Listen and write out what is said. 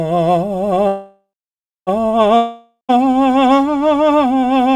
(no speech)